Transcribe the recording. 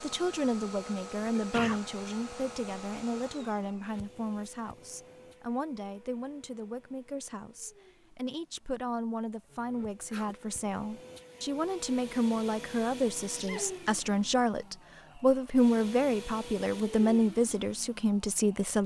The children of the Wigmaker and the Bony children played together in a little garden behind the farmer's house. And one day they went into the Wigmaker's house, and each put on one of the fine wigs he had for sale. She wanted to make her more like her other sisters, Esther and Charlotte, both of whom were very popular with the many visitors who came to see the celebration.